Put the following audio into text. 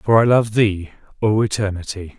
For I love thee, O eternity.